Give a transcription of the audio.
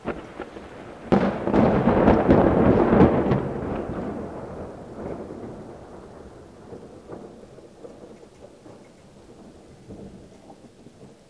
(no speech)